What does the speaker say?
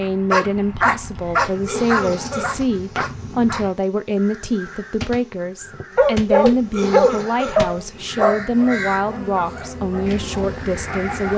rain made it impossible for the sailors to see until they were in the teeth of the breakers, and then the beam of the lighthouse showed them the wild rocks only a short distance away.